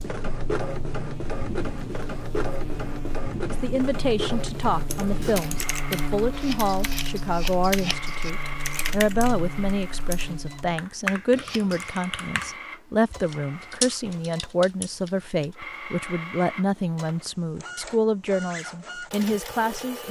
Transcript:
It's the invitation to talk on the films with Fullerton Hall, Chicago Art Institute. Arabella, with many expressions of thanks and a good-humored countenance, left the room, cursing the untowardness of her fate, which would let nothing run smooth. School of Journalism. In his classes,